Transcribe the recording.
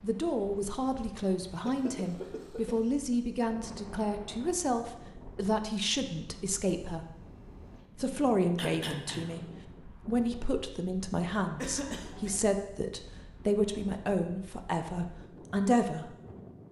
The door was hardly closed behind him before Lizzie began to declare to herself that he shouldn't escape her. Sir Florian gave them to me. When he put them into my hands, he said that they were to be my own for ever and ever.